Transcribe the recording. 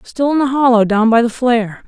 Still in the hollow down by the flare.